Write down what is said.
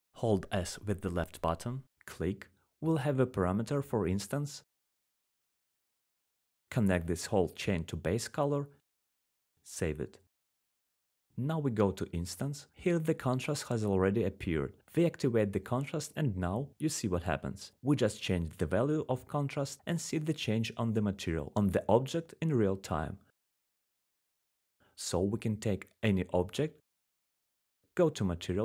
Hold S with the left button, click, we'll have a parameter, for instance. Connect this whole chain to base color, save it. Now we go to instance, here the contrast has already appeared. We activate the contrast and now you see what happens. We just changed the value of contrast and see the change on the material, on the object in real time. So we can take any object, go to material,